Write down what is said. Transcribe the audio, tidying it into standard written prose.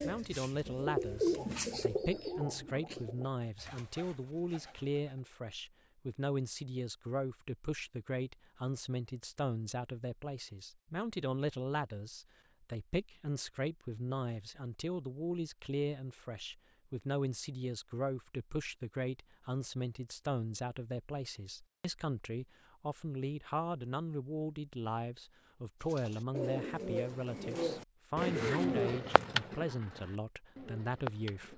Mounted on little ladders, they pick and scrape with knives until the wall is clear and fresh, with no insidious growth to push the great uncemented stones out of their places. Mounted on little ladders, they pick and scrape with knives until the wall is clear and fresh, with no insidious growth to push the great uncemented stones out of their places. This country often lead hard and unrewarded lives of toil among their happier relatives, find in old age a pleasanter lot than that of youth.